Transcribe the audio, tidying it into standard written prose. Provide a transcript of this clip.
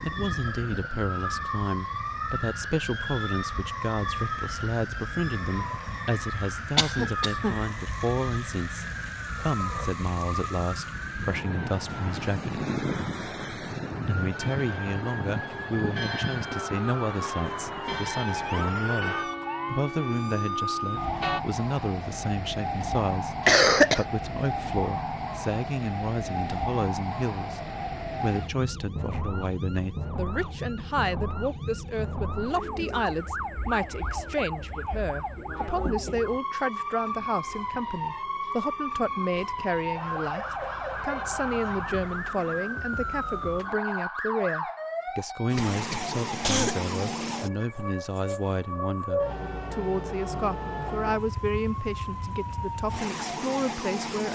It was indeed a perilous climb, but that special providence which guards reckless lads befriended them, as it has thousands of their kind before and since. "Come," said Miles at last, brushing the dust from his jacket. "An we tarry here longer, we will have chance to see no other sights. The sun is falling low." Above the room they had just left was another of the same shape and size, but with an oak floor, sagging and rising into hollows and hills, where the choice had rotted away beneath. "The rich and high that walk this earth with lofty eyelids might exchange with her." Upon this they all trudged round the house in company, the Hottentot maid carrying the light, Count Sunny and the German following, and the Kaffir girl bringing up the rear. Gascoigne raised himself upon his elbow and opened his eyes wide in wonder. Towards the escarpment, for I was very impatient to get to the top and explore a place where